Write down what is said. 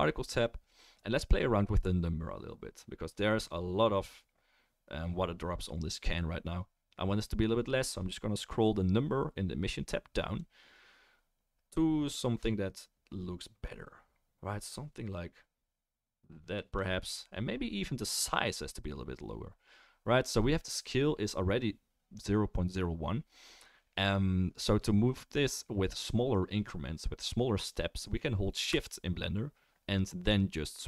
articles tab, and let's play around with the number a little bit, because there's a lot of water drops on this can right now. I want this to be a little bit less, so I'm just going to scroll the number in the emission tab down to something that looks better, right? Something like that perhaps, and maybe even the size has to be a little bit lower, right? So we have the scale is already 0.01. So to move this with smaller increments, with smaller steps, we can hold Shift in Blender and then just